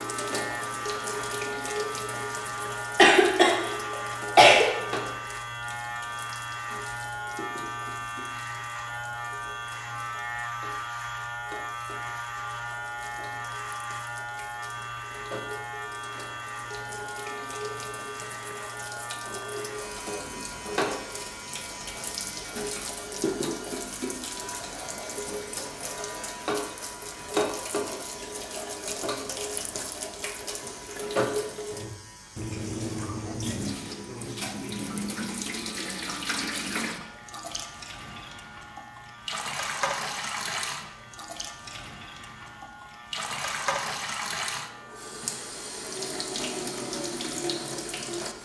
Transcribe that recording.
(no speech)